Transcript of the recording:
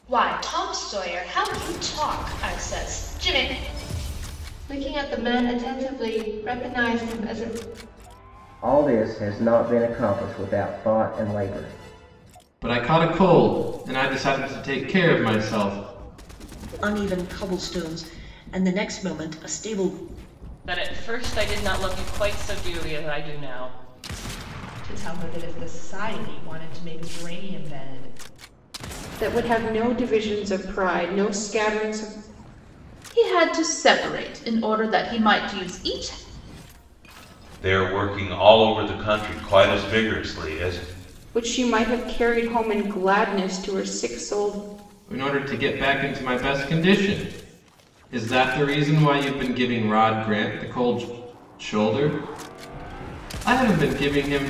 Why, Tom Sawyer, how can you talk? I says. Jimmy! Looking at the man attentively, recognized him as a... All this has not been accomplished without thought and labor. But I caught a cold, and I decided to take care of myself. Uneven cobblestones, and the next moment a stable... That at first I did not love you quite so dearly as I do now. To tell her that if the society wanted to make a geranium bed... that would have no divisions of pride, no scatterings of... He had to separate in order that he might use each... They are working all over the country quite as vigorously as... which she might have carried home in gladness to her sick soul... in order to get back into my best condition. Is that the reason why you've been giving Rod Grant the cold shoulder? I haven't been giving him